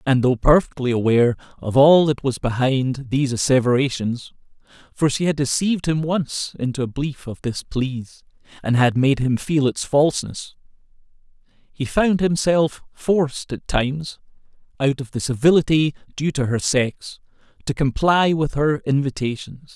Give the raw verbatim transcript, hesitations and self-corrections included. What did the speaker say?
And though perfectly aware of all that was behind these asseverations, for she had deceived him once into a belief of this please, and had made him feel its falseness, he found himself forced at times, out of the civility due to her sex, to comply with her invitations.